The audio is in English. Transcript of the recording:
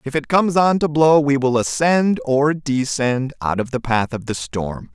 If it comes on to blow, we will ascend or descend out of the path of the storm.